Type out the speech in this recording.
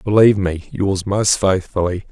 Believe me, yours most faithfully,